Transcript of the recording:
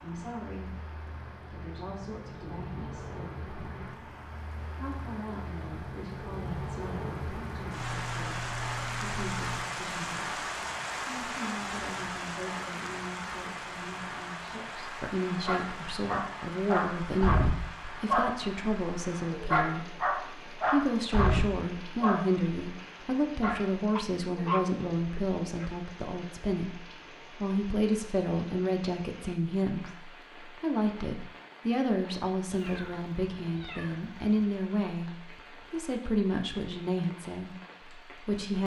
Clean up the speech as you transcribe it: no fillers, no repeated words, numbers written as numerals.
I'm sorry, but there's all sorts of developments. How far out now would you call that zone of in shape or sort of war with anyone? If that's your trouble, says old Carol, you go straight ashore, none will hinder you. I looked after the horses when I wasn't blowing pills on top of the old spinney, while he played his fiddle and Red Jacket sang hymns. I liked it. The others all assembled around Big Hand then, and in their way, he said pretty much what Genet had said, which he had